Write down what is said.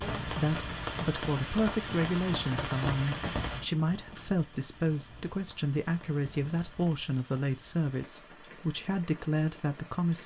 that, but for the perfect regulation of her mind, she might have felt disposed to question the accuracy of that portion of the late service which had declared that the commissary